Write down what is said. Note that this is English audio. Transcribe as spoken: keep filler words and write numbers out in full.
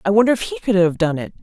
I wonder if he could have done it.